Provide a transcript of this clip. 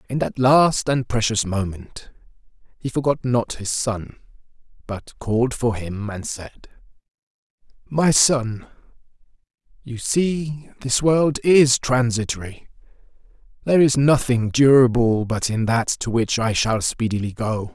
In that last and precious moment, he forgot not his son, but called for him and said, "My son, you see, this world is transitory. There is nothing durable but in that to which I shall speedily go.